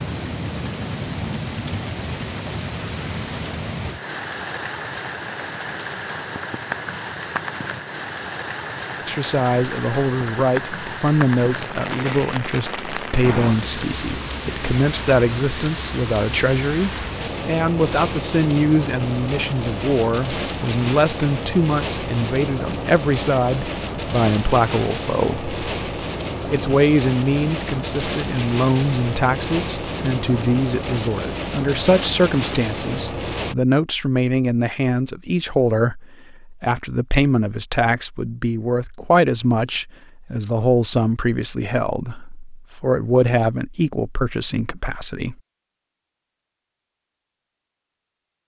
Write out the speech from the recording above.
Exercise of the holder's right to fund the notes at liberal interest payable in specie. It commenced that existence without a treasury, and without the sinews and the munitions of war, was in less than 2 months invaded on every side by an implacable foe. Its ways and means consisted in loans and taxes, and to these it resorted. Under such circumstances, the notes remaining in the hands of each holder after the payment of his tax would be worth quite as much as the whole sum previously held, for it would have an equal purchasing capacity.